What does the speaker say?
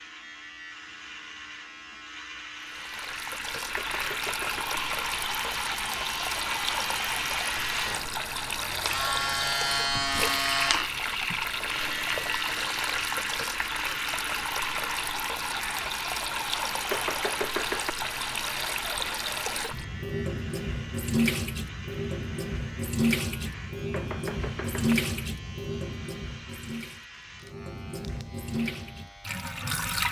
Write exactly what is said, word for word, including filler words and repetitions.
(no speech)